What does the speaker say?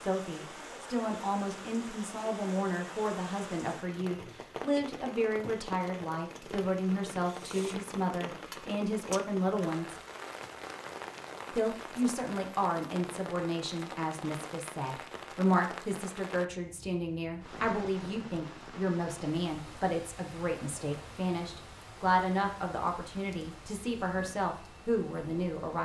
Sophie, still an almost inconsolable mourner for the husband of her youth, lived a very retired life, devoting herself to his mother and his orphan little ones. "Phil, you certainly are an insubordination, as Mistress said," remarked his sister Gertrude, standing near. "I believe you think you're most a man, but it's a great mistake," vanished, glad enough of the opportunity to see for herself who were the new arrivals.